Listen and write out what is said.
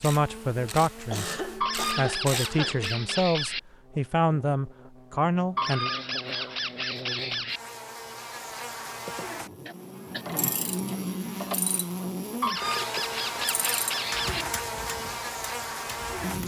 so much for their doctrines. As for the teachers themselves, he found them carnal and